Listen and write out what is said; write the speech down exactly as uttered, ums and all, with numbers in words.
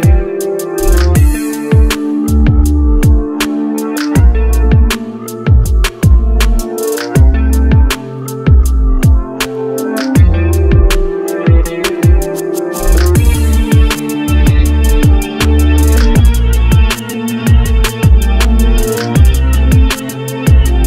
(no speech)